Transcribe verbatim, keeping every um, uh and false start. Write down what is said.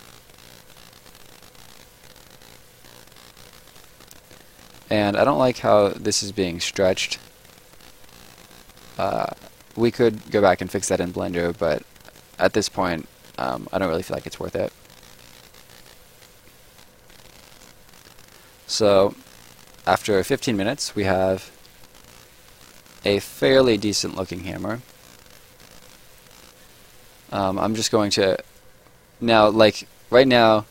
And I don't like how this is being stretched. Uh, we could go back and fix that in Blender, but at this point, um, I don't really feel like it's worth it. So, after fifteen minutes, we have a fairly decent looking hammer. Um, I'm just going to, now, like, right now,